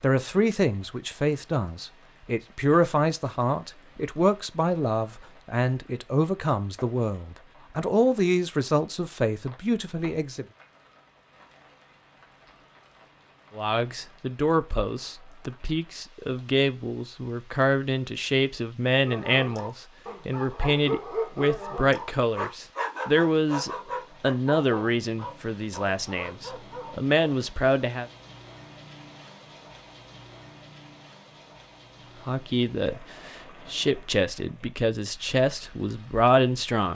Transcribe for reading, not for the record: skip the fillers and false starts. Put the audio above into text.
There are three things which faith does. It purifies the heart, it works by love, and it overcomes the world. And all these results of faith are beautifully exhibited. Logs, the doorposts, the peaks of gables were carved into shapes of men and animals, and were painted with bright colors. There was another reason for these last names. A man was proud to have hockey that ship-chested because his chest was broad and strong.